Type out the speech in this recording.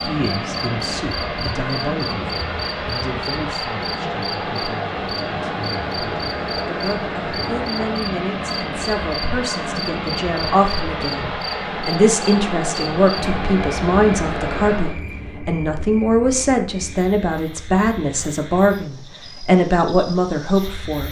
He is, in sooth, a diabolical villain, and a very foul It took a good many minutes and several persons to get the jam off him again, and this interesting work took people's minds off the carpet, and nothing more was said just then about its badness as a bargain, and about what Mother hoped for